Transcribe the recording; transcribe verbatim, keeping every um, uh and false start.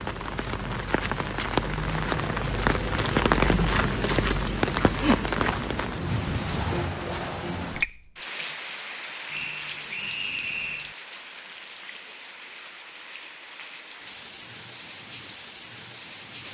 (no speech)